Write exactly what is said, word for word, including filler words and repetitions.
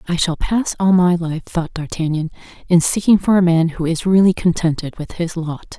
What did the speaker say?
I shall pass all my life, thought D'Artagnan, in seeking for a man who is really contented with his lot.